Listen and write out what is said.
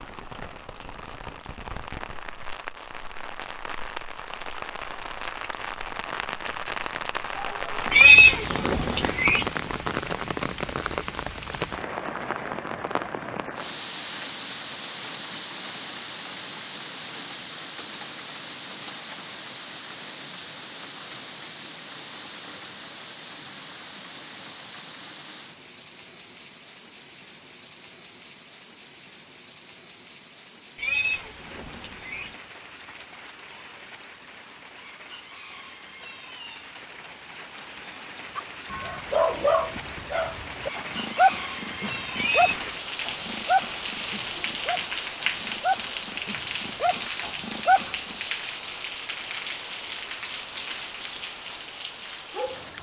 (no speech)